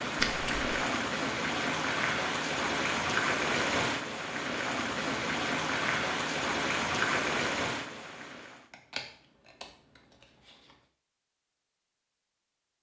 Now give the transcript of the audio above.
(no speech)